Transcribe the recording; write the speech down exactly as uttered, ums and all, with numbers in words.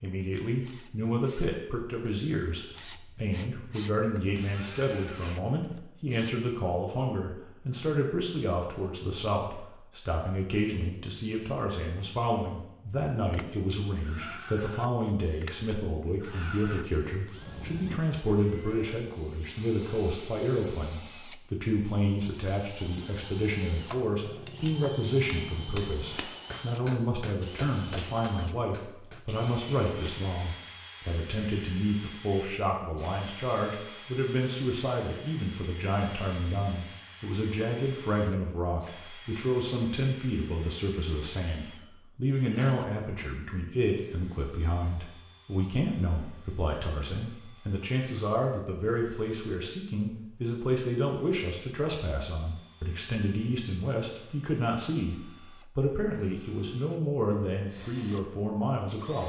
Immediately Numa of the pit pricked up his ears and, regarding the ape man steadily for a moment, he answered the call of hunger and started briskly off toward the south, stopping occasionally to see if Tarzan was following. That night it was arranged that the following day Smith Oldwick and Bertha Kircher should be transported to British headquarters near the coast by aeroplane, the two planes attached to the expeditionary force being requisitioned for the purpose. Not only must I return to find my wife, but I must right this wrong. To have attempted to meet the full shock of a lion's charge would have been suicidal even for the giant Tarmangani. It was a jagged fragment of rock which rose some ten feet above the surface of the sand, leaving a narrow aperture between it and the cliff behind. "We can't know," replied Tarzan, "and the chances are that the very place we are seeking is a place they don't wish us to trespass on." It extended east and west he could not see, but apparently it was no more than three or four miles across.